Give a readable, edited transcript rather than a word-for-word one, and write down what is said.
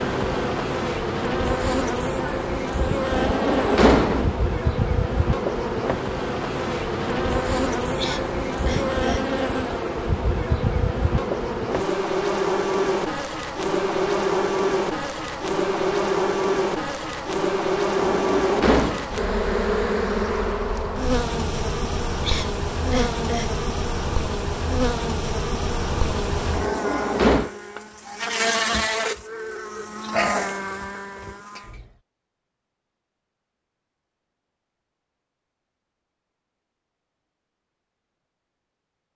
(no speech)